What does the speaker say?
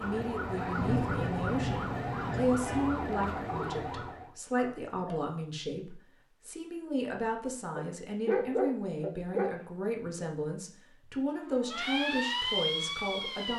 immediately beneath me in the ocean lay a small black object, slightly oblong in shape, seemingly about the size and in every way bearing a great resemblance to one of those childish toys called a doll.